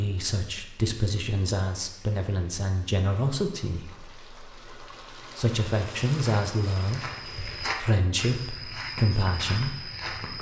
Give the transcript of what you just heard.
such dispositions as benevolence and generosity, such affections as love, friendship, compassion,